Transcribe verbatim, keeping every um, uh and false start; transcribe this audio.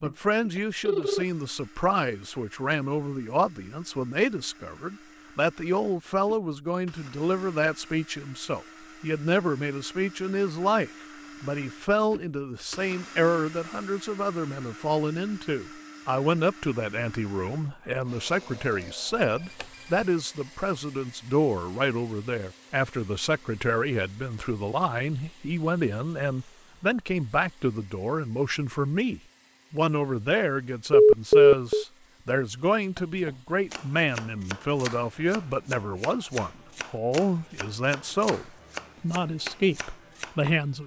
But, friends, you should have seen the surprise which ran over the audience when they discovered that the old fellow was going to deliver that speech himself. He had never made a speech in his life, but he fell into the same error that hundreds of other men have fallen into. I went up to that anteroom, and the secretary said, "That is the president's door right over there." After the secretary had been through the line, he went in and then came back to the door and motioned for me. One over there gets up and says, "There's going to be a great man in Philadelphia, but never was one." "Oh, is that so?" "Not escape the hands of